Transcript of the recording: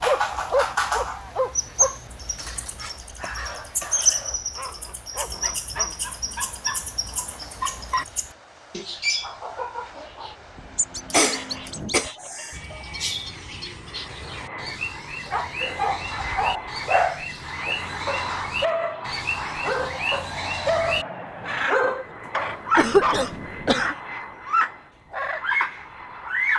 (no speech)